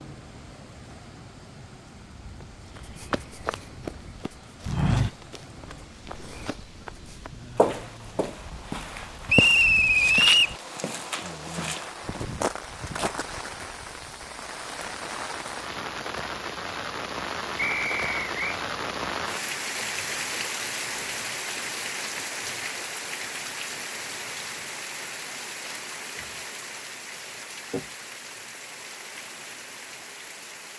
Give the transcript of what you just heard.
(no speech)